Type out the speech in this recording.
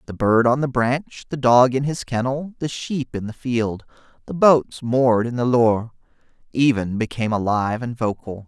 The bird on the branch, the dog in his kennel, the sheep in the field, the boats moored in the loire, even became alive and vocal.